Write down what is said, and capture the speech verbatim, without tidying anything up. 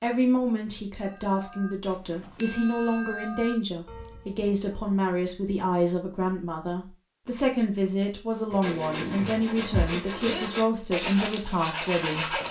Every moment he kept asking the doctor, "Is he no longer in danger?" He gazed upon Marius with the eyes of a grandmother. The second visit was a long one, and when he returned the fish was roasted and the repast ready.